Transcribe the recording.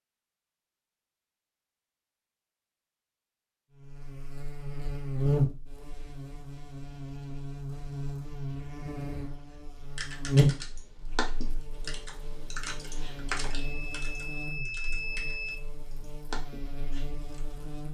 (no speech)